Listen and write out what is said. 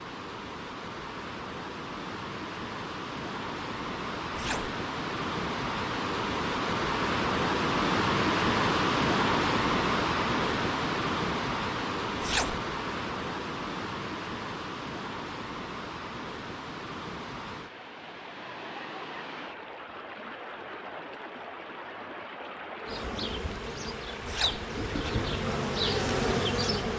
(no speech)